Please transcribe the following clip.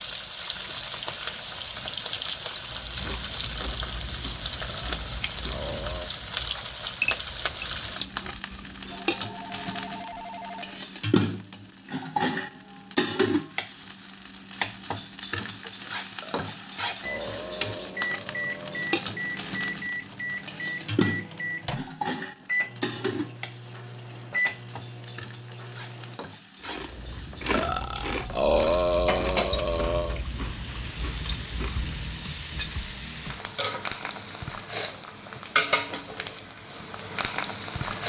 (no speech)